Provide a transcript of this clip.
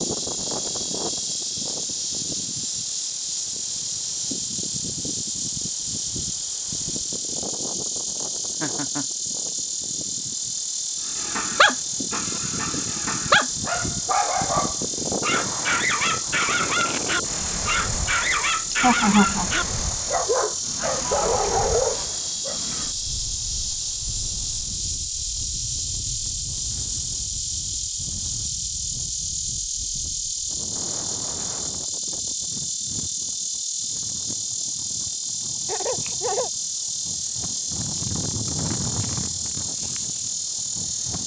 (no speech)